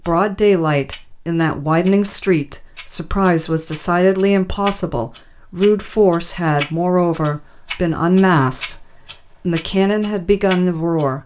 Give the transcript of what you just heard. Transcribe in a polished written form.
broad daylight, in that widening street, surprise was decidedly impossible. Rude force had, moreover, been unmasked, and the cannon had begun to roar.